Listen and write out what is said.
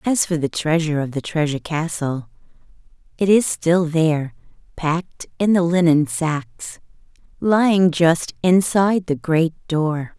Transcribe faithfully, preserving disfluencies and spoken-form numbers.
As for the treasure of the treasure castle, it is still there, packed in the linen sacks, lying just inside the great door.